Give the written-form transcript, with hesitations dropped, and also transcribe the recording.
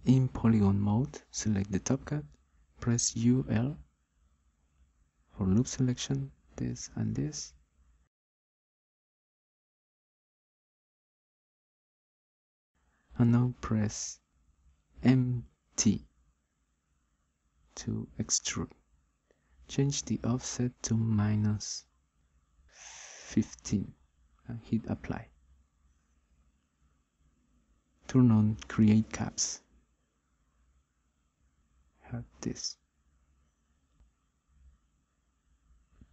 In polygon mode, select the top cut, press UL for loop selection, this and this. And now press MT to extrude. Change the offset to -15 and hit apply. Turn on create caps. Have this.